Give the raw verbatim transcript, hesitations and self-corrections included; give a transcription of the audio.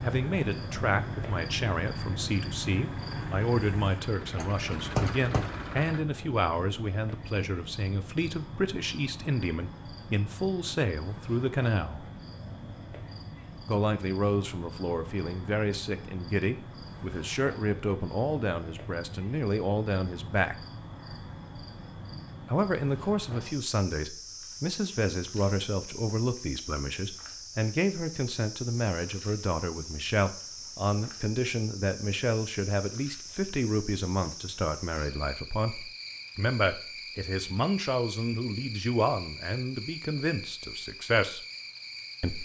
Having made a track with my chariot from sea to sea, I ordered my Turks and Russians to begin, and in a few hours we had the pleasure of seeing a fleet of British East Indiamen in full sail through the canal. Golightly rose from the floor feeling very sick and giddy, with his shirt ripped open all down his breast and nearly all down his back. However, in the course of a few Sundays, Missus Vezzis brought herself to overlook these blemishes, and gave her consent to the marriage of her daughter with Michel, on condition that Michel should have at least fifty rupees a month to start married life upon. Remember, it is Munchausen who leads you on, and be convinced of success.